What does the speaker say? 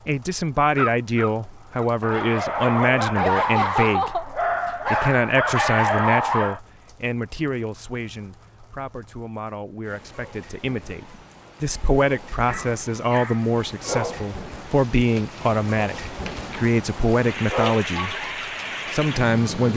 A disembodied ideal, however, is unimaginable and vague. It cannot exercise the natural and material suasion proper to a model we are expected to imitate. This poetic process is all the more successful for being automatic. It creates a poetic mythology. Sometimes when